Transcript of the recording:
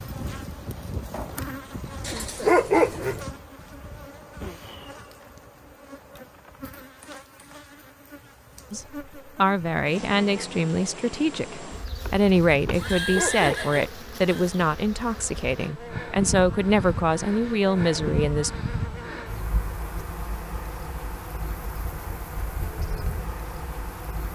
Are varied and extremely strategic. At any rate, it could be said for it that it was not intoxicating, and so could never cause any real misery in this.